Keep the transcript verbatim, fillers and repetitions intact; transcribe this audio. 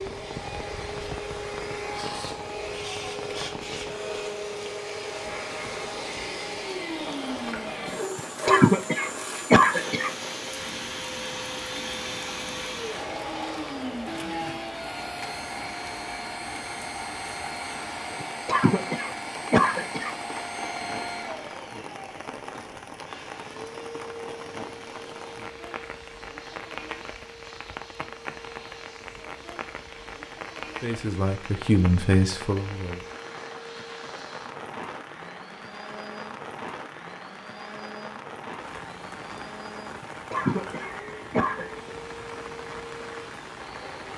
Face is like a human face full of love.